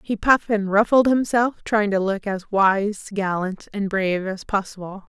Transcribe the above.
He puffed and ruffled himself, trying to look as wise, gallant, and brave as possible.